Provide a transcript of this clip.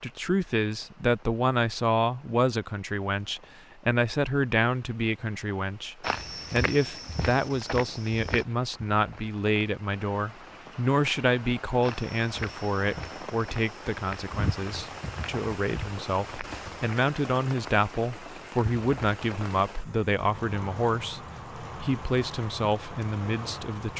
The truth is that the one I saw was a country wench, and I set her down to be a country wench. And if that was Dulcinea, it must not be laid at my door, nor should I be called to answer for it, or take the consequences, to arrayed himself, and mounted on his Dapple, for he would not give them up, though they offered him a horse. He placed himself in the midst of the